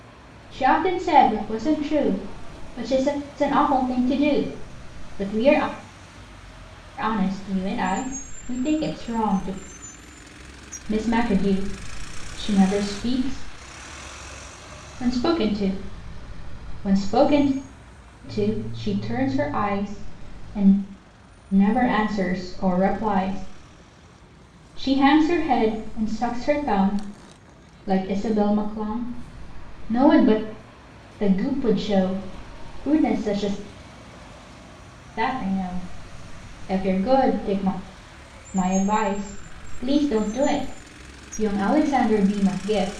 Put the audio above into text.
She often said it wasn't true, which is an awful thing to do. But we are honest, you and I. We think it's wrong to... Miss McAdoo. She never speaks. When spoken to, she turns her eyes and never answers or replies. She hangs her head and sucks her thumb, like Isabel McClung. No one but the goop would show rudeness such as that, I know. If you're good, take my advice. Please don't do it. Young Alexander B. McGiff